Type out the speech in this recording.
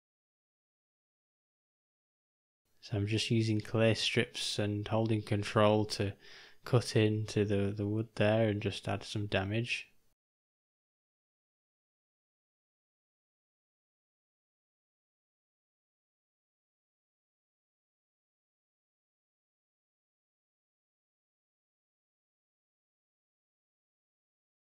So I'm just using clear strips and holding control to cut into the wood there and just add some damage.